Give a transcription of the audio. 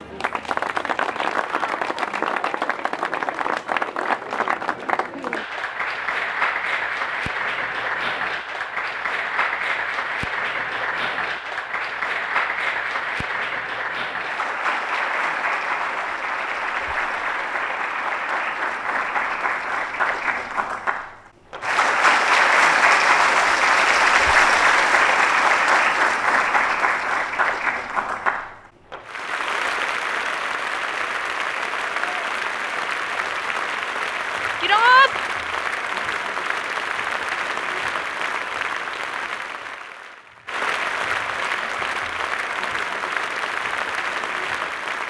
(no speech)